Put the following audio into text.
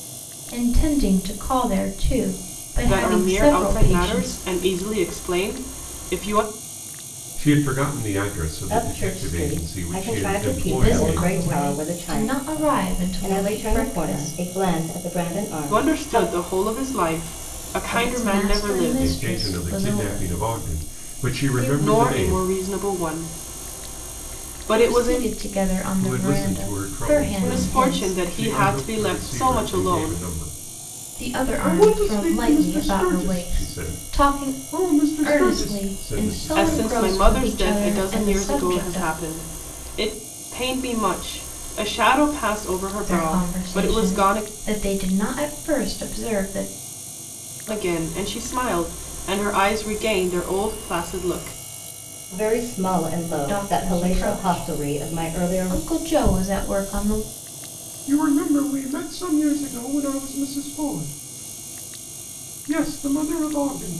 intending to call there too, but having several patients. Matters and easily explained. If you want. She had forgotten the address of the detective agency which she had employed. Did not arrive until late breakfast. A glance at the Brandon arm. Who understood the whole of his life. A kinder man never lived. The occasion of the kidnapping of Ogden, but she remembered the name. Nor a more reasonable one. But it was seated together on the veranda, her hand misfortune that he had to be left so much alone. The other arm thrown lightly about her waist, talking earnestly and so as since my mother's death a dozen years ago has happened. It pained me much. A shadow passed over her brow, but it was gone that they did not at first observe that again, and she smiled, and her eyes regained their old placid look. Very small and low, that palatial hostelry of my earlier... Uncle Joe was at work on the... You remember we met some years ago when I was Mrs. Ford. Yes, the mother of Ogden.